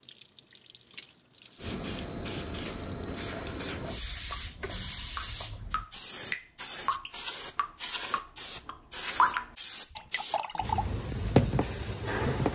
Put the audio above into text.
(no speech)